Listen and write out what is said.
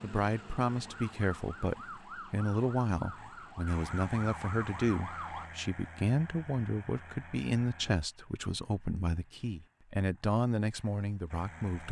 The bride promised to be careful, but in a little while, when there was nothing left for her to do, she began to wonder what could be in the chest which was opened by the key. And at dawn the next morning the rock moved